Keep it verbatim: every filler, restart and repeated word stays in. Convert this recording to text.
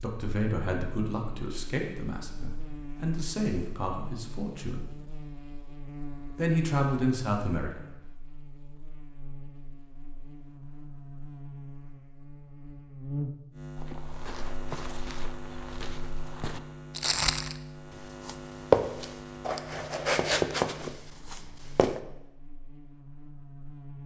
Doctor Weber had the good luck to escape the massacre and to save part of his fortune. Then he traveled in South America.